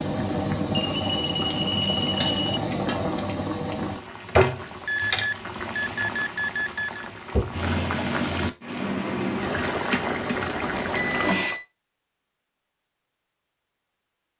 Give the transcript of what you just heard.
(no speech)